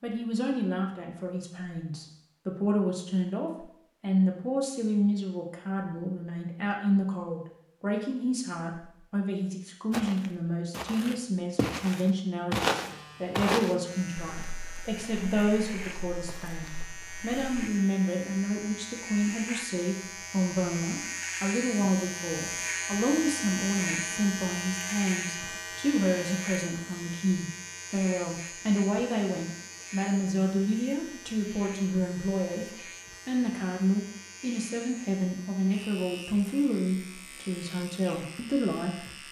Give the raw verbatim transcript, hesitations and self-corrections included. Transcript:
But he was only laughed at for his pains. The porter was turned off, and the poor silly miserable cardinal remained out in the cold, breaking his heart over his exclusion from the most tedious mess of conventionalities that ever was contrived, except those with the court's fame. Madame remembered a note which the Queen had received from Beaumont a little while before, along with some ornaments sent by his hands to her as a present from the King. Farewell, and away they went, Mademoiselle d'Oliva to report to her employer, and the Cardinal in the seventh heaven of ineffable tomfoolery to his hotel. Good life.